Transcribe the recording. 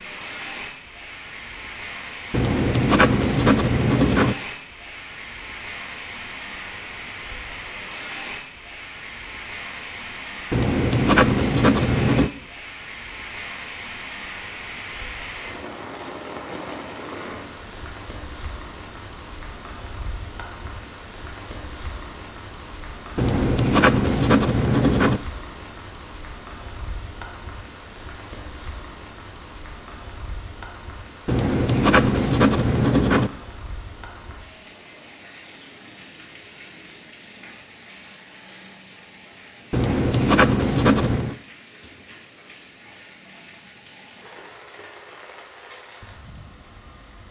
(no speech)